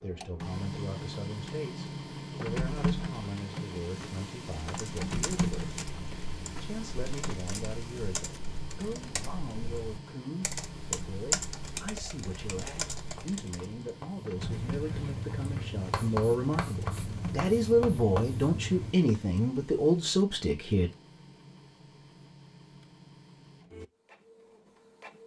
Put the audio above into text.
They're still common throughout the southern states, but they're not as common as they were 25 or 50 years ago. Just let me go on about a year ago. Go on, you old coon, said Billy. I see what you're at, intimating that all this was merely to make the coming shot more remarkable. Daddy's little boy don't shoot anything but the old soap stick here.